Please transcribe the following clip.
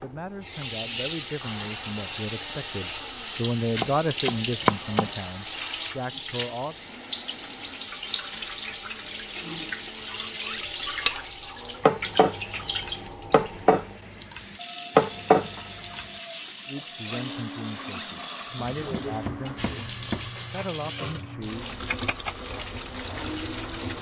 But matters turned out very differently from what he had expected, for when they had got a certain distance from the town, Jack tore all reached the young country in safety, smited with laughter and praise, sat aloft in his tree,